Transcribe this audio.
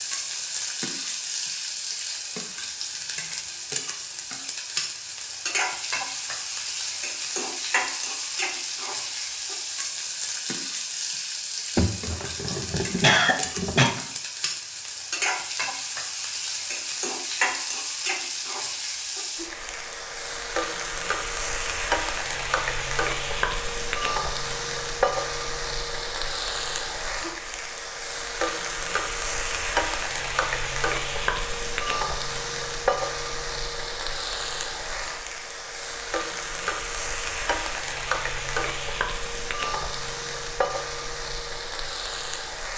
(no speech)